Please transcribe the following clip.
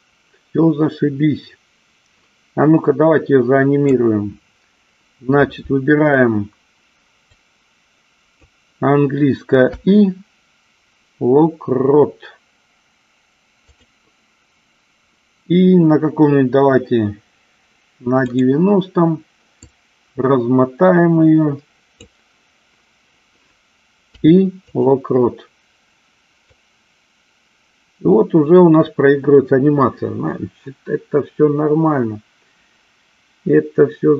Все зашибись. А ну-ка, давайте ее заанимируем. Значит, выбираем английское И. Локрот. И на каком-нибудь давайте на 90-м размотаем ее. И локрот. И вот уже у нас проигрывается анимация. Значит, это все нормально. Это все